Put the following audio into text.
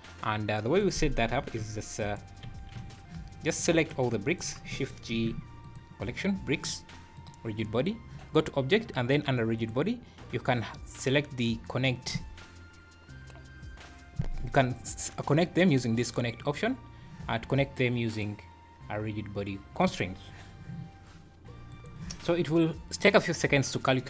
And the way we set that up is just select all the bricks, Shift G, collection, bricks, rigid body, go to object, and then under rigid body you can select the connect. You can connect them using this connect option, and connect them using a rigid body constraint. So it will take a few seconds to calculate